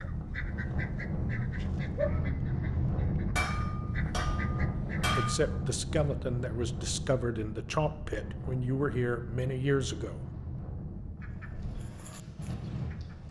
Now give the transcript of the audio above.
Except the skeleton that was discovered in the chalk pit when you were here many years ago.